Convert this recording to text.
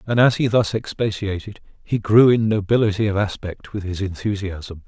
and as he thus expatiated, he grew in nobility of aspect with his enthusiasm.